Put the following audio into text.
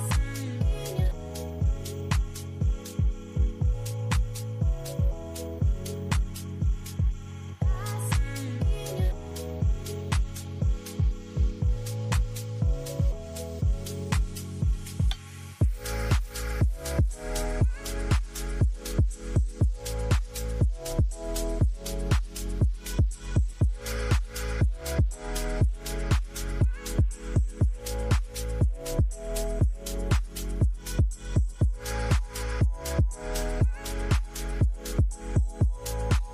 (no speech)